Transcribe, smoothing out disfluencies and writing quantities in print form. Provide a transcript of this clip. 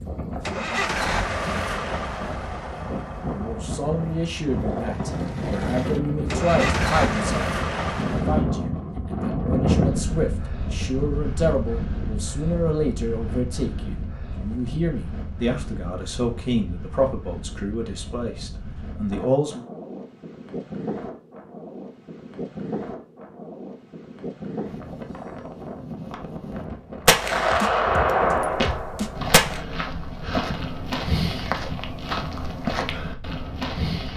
We'll solve the issue with that. I can try to hide yourself, find you, and that punishment swift, sure or terrible, will sooner or later overtake you. Do you hear me? The afterguard are so keen that the proper boat's crew are displaced, and the oarsmen...